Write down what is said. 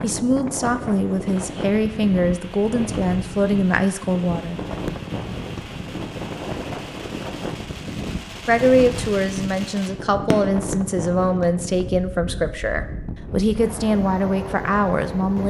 He smoothed softly with his hairy fingers the golden strands floating in the ice-cold water. Gregory of Tours mentions a couple of instances of omens taken from scripture, but he could stand wide awake for hours, mumbling